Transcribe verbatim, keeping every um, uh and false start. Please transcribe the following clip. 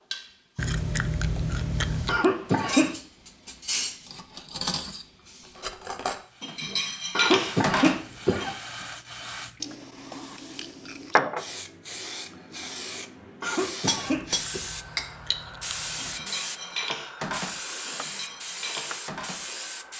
(no speech)